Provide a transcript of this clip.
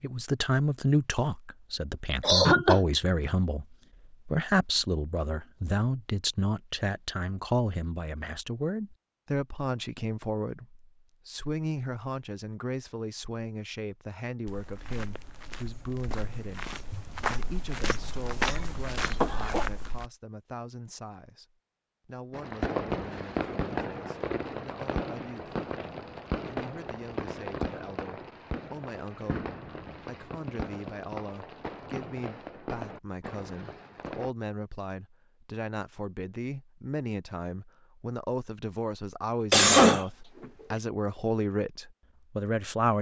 "It was the time of the new talk," said the panther, always very humble. "Perhaps, little brother, thou didst not that time call him by a master word?" Thereupon she came forward, swinging her haunches and gracefully swaying a shape the handiwork of him whose boons are hidden, and each of them stole one glance of the eye that cost them 1,000 sighs. Now one was the young man with the golden face, and the other a youth. And he heard the younger say to the elder, "O my uncle, I conjure thee by Allah, give me back my cousin." The old man replied, "Did I not forbid thee, many a time, when the oath of divorce was always in thy mouth, as it were holy writ?" "Well, the red flower